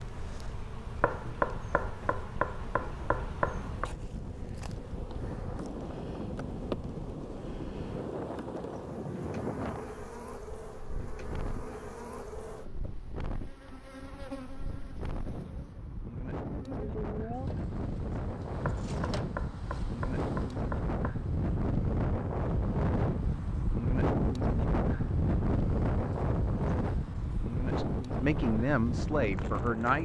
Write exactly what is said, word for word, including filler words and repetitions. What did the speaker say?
Making them slave for her night